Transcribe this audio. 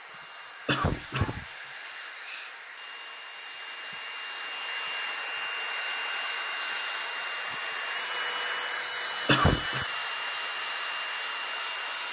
(no speech)